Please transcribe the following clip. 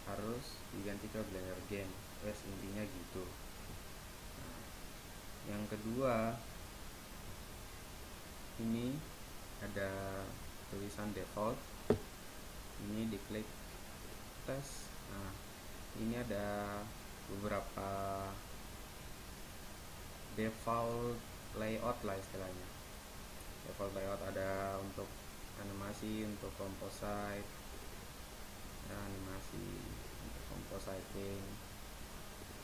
harus diganti ke Blender Game. Intinya gitu. Nah, yang kedua, ini ada tulisan default, ini diklik tes. Nah, ini ada beberapa default layout lah istilahnya. Default layout ada untuk animasi, untuk composite, animasi, untuk compositing,